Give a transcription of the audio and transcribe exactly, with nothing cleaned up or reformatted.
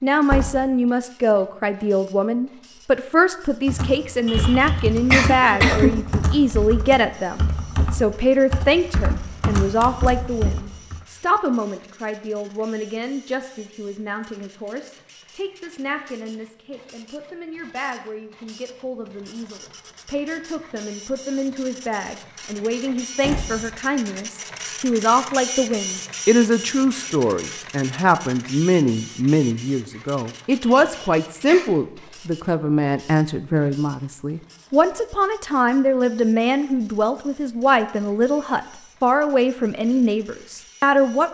"Now, my son, you must go," cried the old woman, "but first put these cakes and this napkin in your bag, where you can easily get at them." So Peter thanked her, and was off like the wind. "Stop a moment," cried the old woman again, just as he was mounting his horse. "Take this napkin and this cake, and put them in your bag where you can get hold of them easily." Peter took them and put them into his bag, and waving his thanks for her kindness, he was off like the wind. It is a true story, and happened many, many years ago. "It was quite simple," the clever man answered very modestly. "Once upon a time there lived a man who dwelt with his wife in a little hut, far away from any neighbors. No matter what